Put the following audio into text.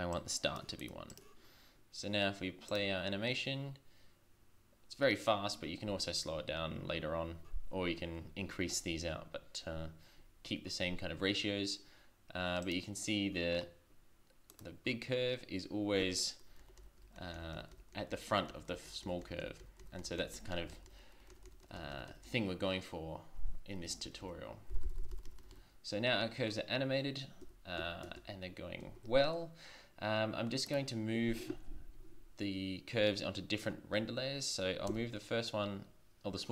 I want the start to be 1. So now if we play our animation, it's very fast, but you can also slow it down later on, or you can increase these out, but keep the same kind of ratios. But you can see the big curve is always at the front of the small curve, and so that's the kind of thing we're going for in this tutorial. So now our curves are animated and they're going well. I'm just going to move the curves onto different render layers. So I'll move the first one, or the small